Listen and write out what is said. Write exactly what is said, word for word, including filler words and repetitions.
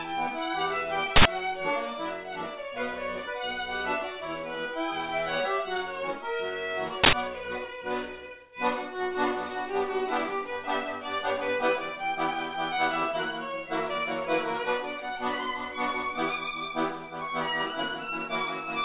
(no speech)